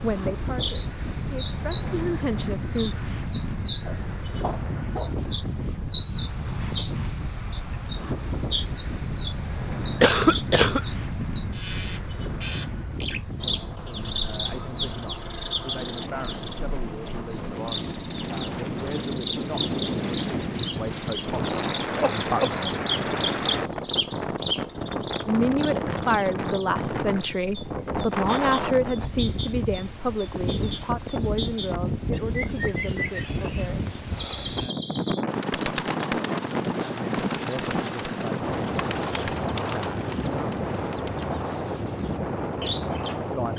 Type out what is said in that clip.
When they parted, he expressed his intention of soon in 1829, he made him a baron of Chevalier in the Legion of Honour. But the end of it did not give him the waistcoat collar buttonhole. Minuet expired with the last century, but long after it had ceased to be danced publicly, it was taught to boys and girls in order to give them a graceful carriage. Therefore, he was debated on the sign